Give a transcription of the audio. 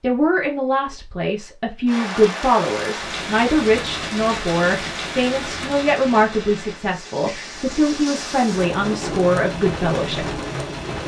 There were in the last place a few good followers, neither rich nor poor, famous nor yet remarkably successful, to whom he was friendly on the score of good fellowship.